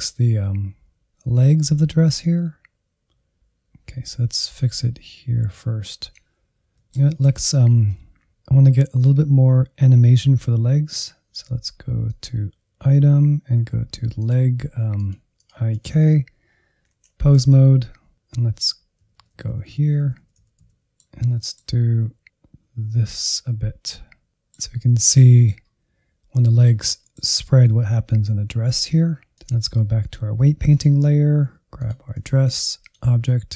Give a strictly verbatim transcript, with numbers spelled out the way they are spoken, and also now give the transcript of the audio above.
fix the um, legs of the dress here. Okay, so let's fix it here first. You know what, let's, um, I want to get a little bit more animation for the legs. So let's go to item and go to leg um, I K, pose mode, and let's go here and let's do this a bit. So we can see when the legs spread what happens in the dress here. Then let's go back to our weight painting layer, grab our dress object,